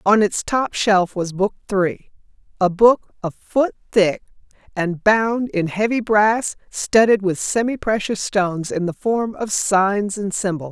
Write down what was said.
On its top shelf was Book 3, a book a foot thick and bound in heavy brass studded with semi-precious stones in the form of signs and symbols.